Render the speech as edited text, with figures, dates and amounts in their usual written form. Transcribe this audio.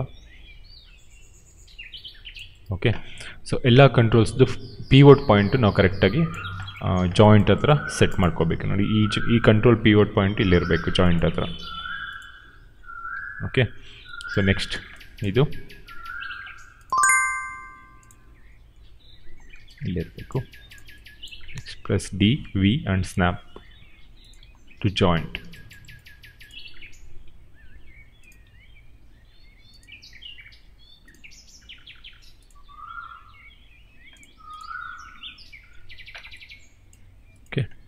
Okay. So ಎಲ್ಲ ಕಂಟ್ರೋಲ್ಸ್ದು pivot point ನಾವು ಕರೆಕ್ಟಾಗಿ ಜಾಯಿಂಟ್ ಹತ್ರ ಸೆಟ್ ಮಾಡ್ಕೋಬೇಕು ನೋಡಿ. ಈ ಕಂಟ್ರೋಲ್ ಪಿವೋಟ್ ಪಾಯಿಂಟ್ ಇಲ್ಲಿರಬೇಕು ಜಾಯಿಂಟ್ ಹತ್ರ. ಓಕೆ. ಸೊ ನೆಕ್ಸ್ಟ್ ಇದು ಇಲ್ಲಿರಬೇಕು. Next press D V and snap to joint.